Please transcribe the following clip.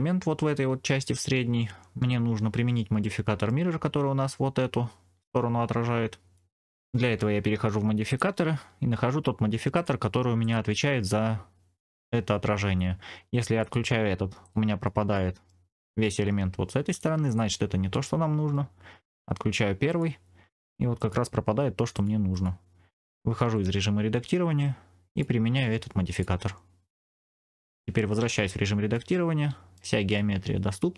момент вот в этой вот части в средней мне нужно применить модификатор Mirror, который у нас вот эту сторону отражает. Для этого я перехожу в модификаторы и нахожу тот модификатор, который у меня отвечает за это отражение. Если я отключаю этот, у меня пропадает весь элемент вот с этой стороны, значит это не то, что нам нужно. Отключаю первый, и вот как раз пропадает то, что мне нужно. Выхожу из режима редактирования и применяю этот модификатор. Теперь возвращаюсь в режим редактирования. Вся геометрия доступна.